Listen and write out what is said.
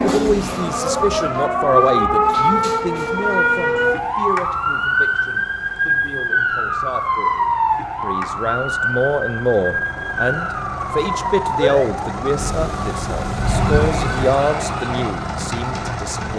There's always the suspicion not far away that you did things more from theoretical conviction than real impulse after all. Breeze roused more and more, and for each bit of the old that reasserted itself, scores of yards of the new seemed to disappear.